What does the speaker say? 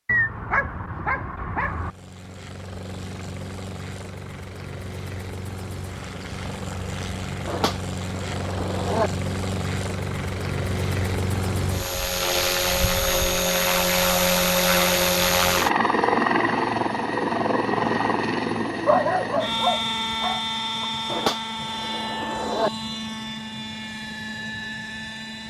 (no speech)